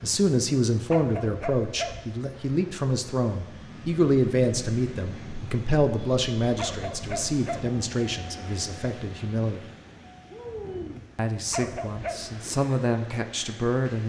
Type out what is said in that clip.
As soon as he was informed of their approach, he leaped from his throne, eagerly advanced to meet them, and compelled the blushing magistrates to receive the demonstrations of his affected humility. I had sick once, and some of them catched a bird and